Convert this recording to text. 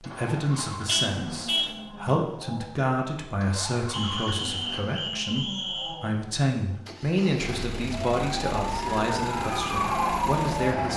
Evidence of the sense, helped and guarded by a certain process of correction, I retain. The main interest of these bodies to us lies in the question, what is their history?